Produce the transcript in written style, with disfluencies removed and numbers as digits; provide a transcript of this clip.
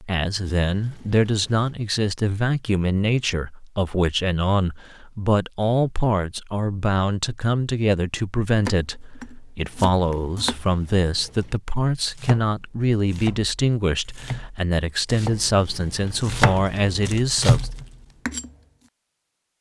As then, there does not exist a vacuum in nature, of which anon, but all parts are bound to come together to prevent it. It follows from this that the parts cannot really be distinguished, and that extended substance, insofar as it is substance,